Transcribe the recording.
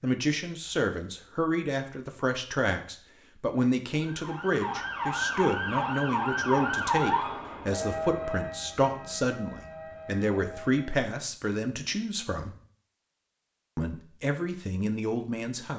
The magician's servants hurried after the fresh tracks, but when they came to the bridge they stood not knowing which road to take, as the footprints stopped suddenly, and there were 3 paths for them to choose from. Everything in the old man's house